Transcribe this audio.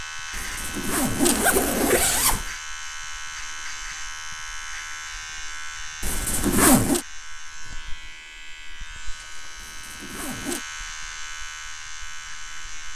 (no speech)